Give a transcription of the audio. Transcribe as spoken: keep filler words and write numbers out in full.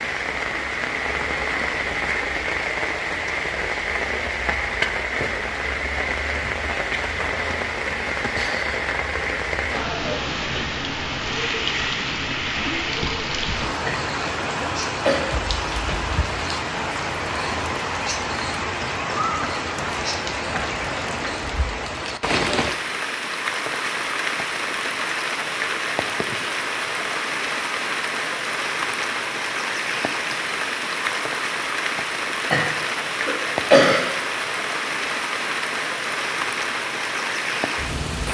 (no speech)